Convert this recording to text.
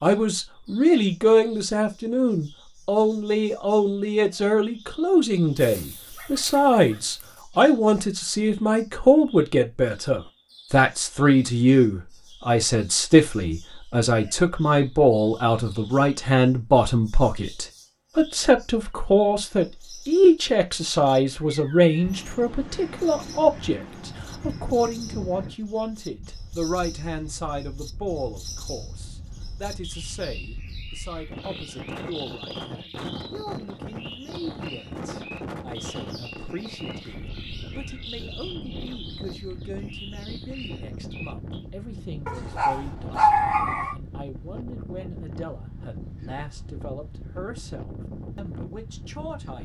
I was really going this afternoon, only it's early closing day. Besides, I wanted to see if my cold would get better." "That's 3 to you," I said stiffly as I took my ball out of the right-hand bottom pocket. "Except, of course, that each exercise was arranged for a particular object, according to what you wanted." "The right-hand side of the ball, of course. That is to say, the side opposite your right hand." "You're looking radiant," I said appreciatively. "But it may only be because you're going to marry Billy next month." Everything was very dark, and I wondered when Adela had last developed herself. Remember which chart I